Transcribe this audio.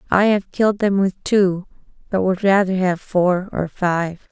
I have killed them with 2, but would rather have 4 or 5.